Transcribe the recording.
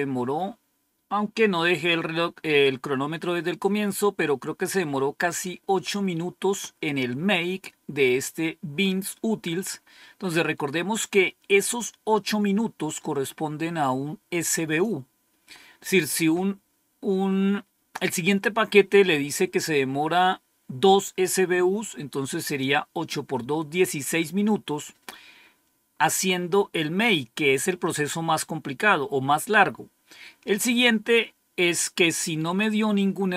demoró, aunque no dejé el reloj, el cronómetro desde el comienzo, pero creo que se demoró casi 8 minutos en el make de este Beans Utils. Entonces recordemos que esos 8 minutos corresponden a un SBU. Es decir, si el siguiente paquete le dice que se demora 2 SBUs, entonces sería 8 por 2, 16 minutos haciendo el make, que es el proceso más complicado o más largo. El siguiente es que si no me dio ningún